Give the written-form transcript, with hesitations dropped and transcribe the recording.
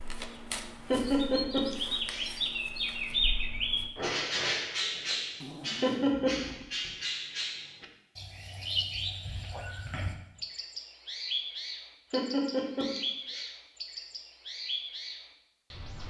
(no speech)